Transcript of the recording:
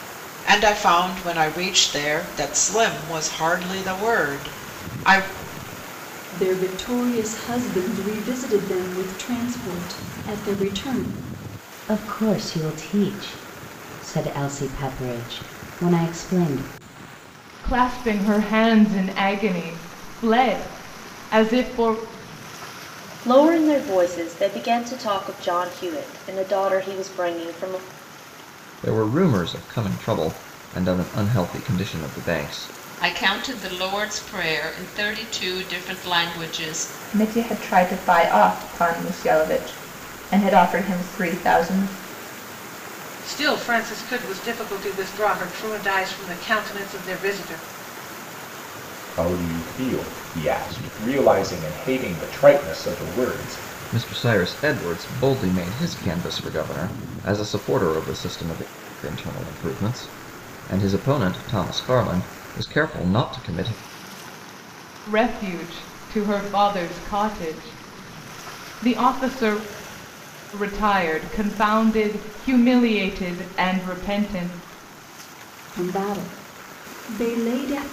And I found when I reached there that slim was hardly the word. Their victorious husbands revisited them with transport at their return. Of course you will teach, said Elsie Pepperidge, when I explained. Clasping her hands in agony, fled, as if for... Lowering their voices, they began to talk of John Hewitt and the daughter he was bringing from... There were rumors of coming trouble and of an unhealthy condition of the banks. I counted the Lord's Prayer in 32 different languages. Mitya had tried to buy off Pan Musielewicz and had offered him 3,000. Still, Frances could with difficulty withdraw her truant eyes from the countenance of their visitor. How do you feel? He asked, realizing and hating the triteness of the words. Mr. Cyrus Edwards boldly made his canvass for governor as a supporter of the system of internal improvements, and his opponent, Thomas Harlan, was careful not to commit refuge to her father's cottage. The officer retired, confounded, humiliated, and repentant. From battle, they laid at